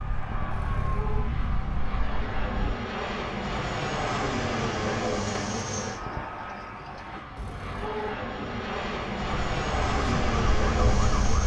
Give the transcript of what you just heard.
(no speech)